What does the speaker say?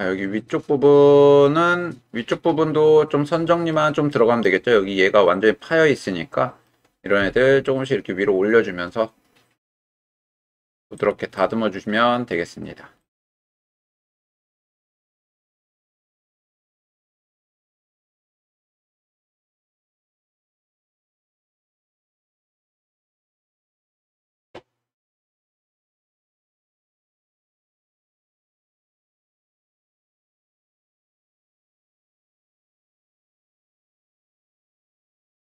여기 위쪽 부분도 좀 선정리만 좀 들어가면 되겠죠. 여기 얘가 완전히 파여 있으니까 이런 애들 조금씩 이렇게 위로 올려주면서 부드럽게 다듬어 주시면 되겠습니다.